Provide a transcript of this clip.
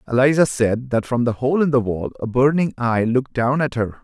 Eliza said that from the hole in the wall, a burning eye looked down at her.